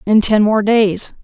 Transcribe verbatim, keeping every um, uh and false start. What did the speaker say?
in ten more days.